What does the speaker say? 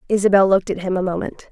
Isabel looked at him a moment.